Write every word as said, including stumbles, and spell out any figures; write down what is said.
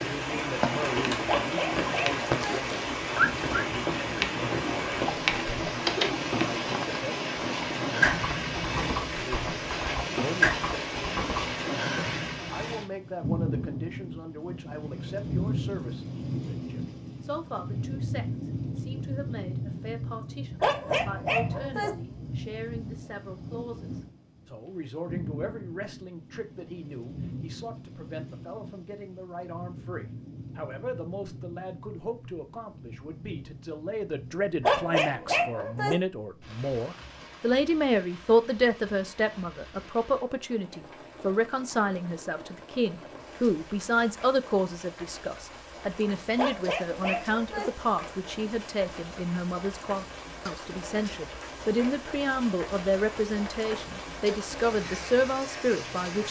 That one of the conditions under which I will accept your services, said Jimmy. So far, the two sects seem to have made a fair partition by alternately sharing the several clauses. So, resorting to every wrestling trick that he knew, he sought to prevent the fellow from getting the right arm free. However, the most the lad could hope to accomplish would be to delay the dreaded climax for a minute or more. The Lady Mary thought the death of her stepmother a proper opportunity for reconciling herself to the king, who, besides other causes of disgust, had been offended with her on account of the part which she had taken in her mother's quarrel, to be censured. But in the preamble of their representation they discovered the servile spirit by which